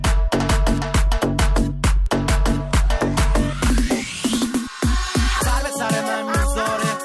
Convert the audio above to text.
(no speech)